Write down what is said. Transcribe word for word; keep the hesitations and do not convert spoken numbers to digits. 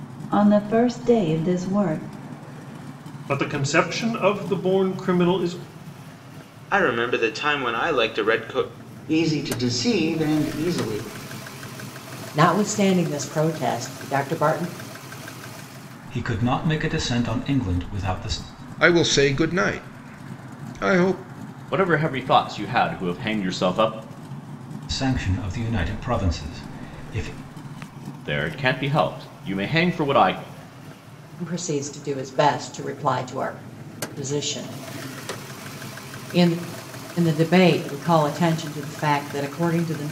On the first day of this work. But the conception of the born criminal is... I remember the time when I liked a red coat. Easy to deceive and easily. Notwithstanding this protest, Doctor Barton? He could not make a descent on England without this. I will say good night. I hope... Whatever heavy thoughts you had who have hanged yourself up... Sanction of the United Provinces. If... There, it can't be helped. You may hang for what I... He proceeds to do his best to reply to our position. In, in the debate, we call attention to the fact that according to the